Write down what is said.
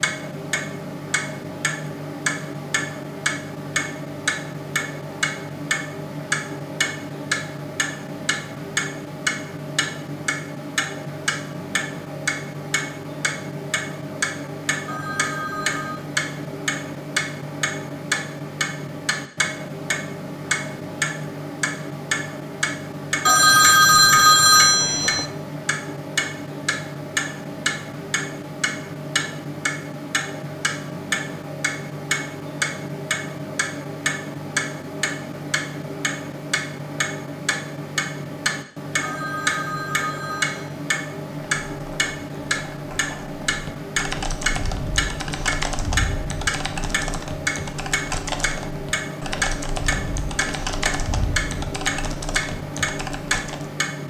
(no speech)